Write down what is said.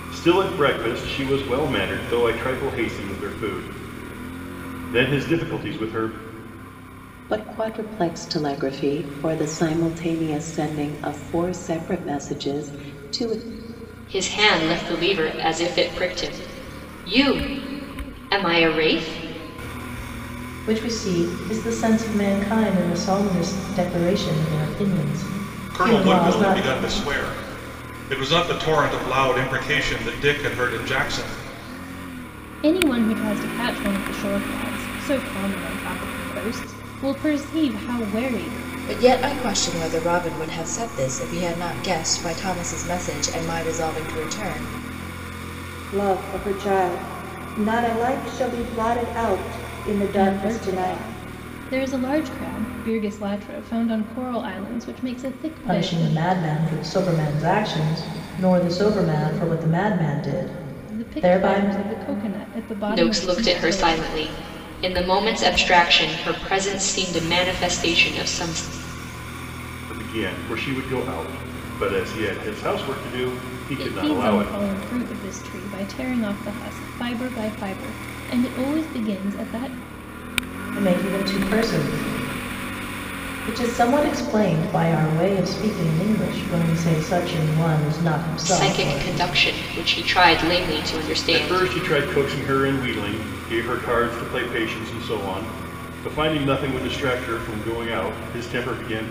Still at breakfast, she was well-mannered, though a trifle hasty with her food. Then his difficulties with her. But quadruplex telegraphy, or the simultaneous sending of 4 separate messages to... His hand left the lever as if it pricked him. You! Am I a wraith? Which we see is the sense of mankind in the Solomonists' declaration of their opinions. Colonel Woodville had begun to swear. It was not the torrent of loud imprecation that Dick had heard in Jackson. Anyone who tries to catch one of the shore crabs, so common on tropical coasts, will perceive how wary. But yet I question whether Robin would have said this if he had not guessed by Thomas's message and my resolving to return. Love for her child, not a life shall be blotted out in the darkness tonight. There is a large crab, Virgus latra, found on coral islands, which makes a thick bed. Punishing the madman for the sober man's actions, nor the sober man for what the madman did. The thereby of the coconut at the bottom. Noakes looked at her silently. In the moment's abstraction, her presence seemed a manifestation of some... Again, for she would go out, but as he had his housework to do, he could not allow it. It feeds on the fallen fruit of this tree by tearing off the husk, fiber by fiber, and it always begins at that... And making them 2 persons, which is somewhat explained by our way of speaking in English when we say such an one is not himself. Psychic conduction, which he tried lamely to understand. At first he tried coaxing her and wheedling, gave her cards to play patience and so on, but finding nothing would distract her from going out, his temper began